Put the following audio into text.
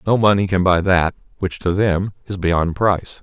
No money can buy that, which to them is beyond price.